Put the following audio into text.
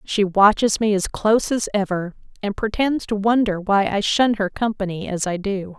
She watches me as close as ever and pretends to wonder why I shun her company as I do.